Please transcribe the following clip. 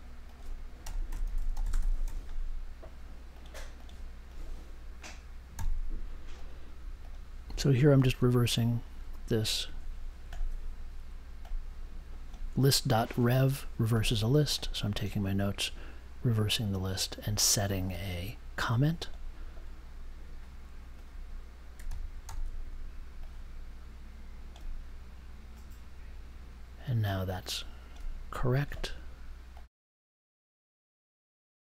So here I'm just reversing this. List.rev reverses a list, so I'm taking my notes, reversing the list, and setting a comment. And now that's correct.